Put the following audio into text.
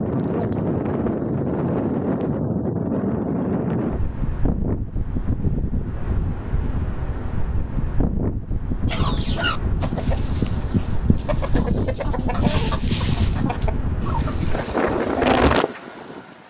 (no speech)